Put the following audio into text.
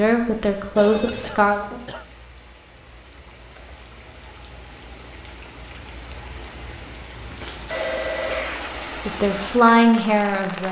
with their clothes of scarlet. With their flying hair of red.